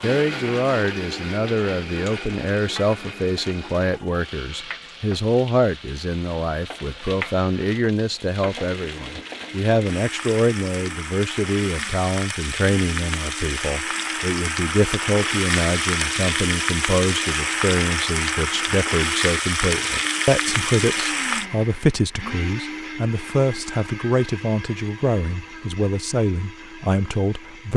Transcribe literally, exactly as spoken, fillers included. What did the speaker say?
Gary Gerard is another of the open-air, self-effacing, quiet workers. His whole heart is in the life, with profound eagerness to help everyone. We have an extraordinary diversity of talent and training in our people. It would be difficult to imagine a company composed of experiences which differed so completely. Vets and frigates are the fittest to cruise, and the first have the great advantage of rowing as well as sailing, I am told,